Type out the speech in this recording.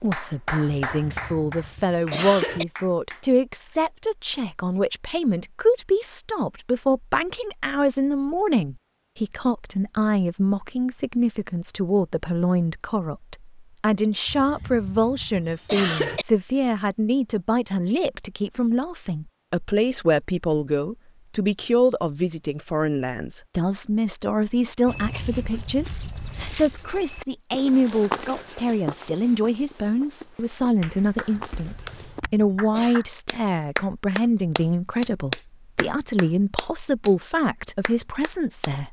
What a blazing fool the fellow was, he thought, to accept a cheque on which payment could be stopped before banking hours in the morning. He cocked an eye of mocking significance toward the purloined Corot, and in sharp revulsion of feeling, Sophia had need to bite her lip to keep from laughing. A place where people go to be cured of visiting foreign lands. Does Miss Dorothy still act for the pictures? Does Chris, the amiable Scots terrier, still enjoy his bones? He was silent another instant, in a wide stare comprehending the incredible, the utterly impossible fact of his presence there.